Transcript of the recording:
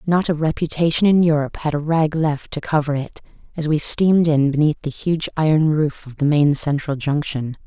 Not a reputation in Europe had a rag left to cover it as we steamed in beneath the huge iron roof of the main central junction.